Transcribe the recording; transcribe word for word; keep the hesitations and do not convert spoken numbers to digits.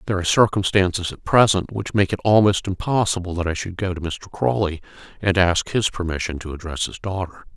There are circumstances at present which make it almost impossible that I should go to Mister Crawley and ask his permission to address his daughter.